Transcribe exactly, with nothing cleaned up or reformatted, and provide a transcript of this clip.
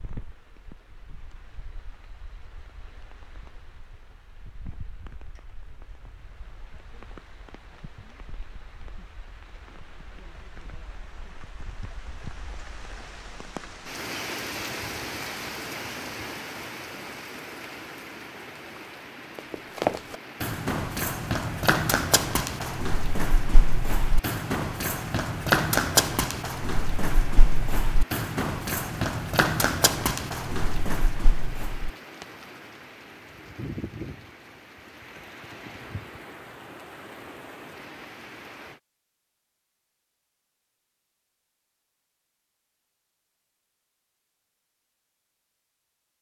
(no speech)